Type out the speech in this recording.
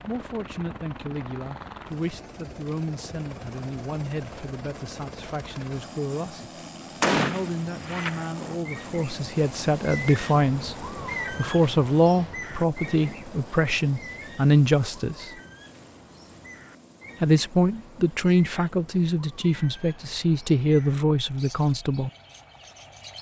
More fortunate than Caligula, who wished that the Roman Senate had only one head for the better satisfaction of his curiosity, beheld in that one man all the forces he had set at defiance, the force of law, property, oppression, and injustice. At this point, the trained faculties of the chief inspector ceased to hear the voice of the constable.